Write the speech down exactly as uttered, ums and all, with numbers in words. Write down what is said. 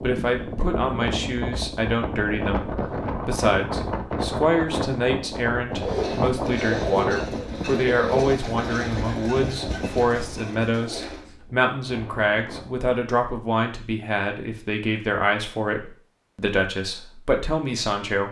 but if I put on my shoes, I don't dirty them. Besides, squires to knights errant mostly drink water, for they are always wandering among woods, forests, and meadows, mountains and crags, without a drop of wine to be had if they gave their eyes for it. The Duchess. But tell me, Sancho,